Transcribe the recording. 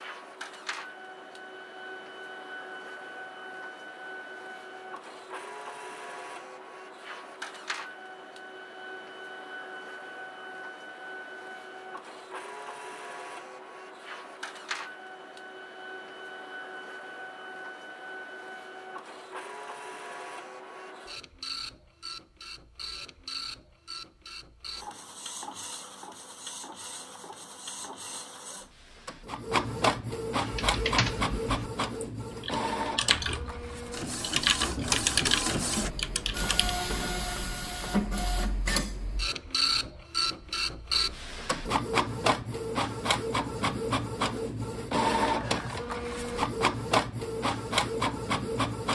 (no speech)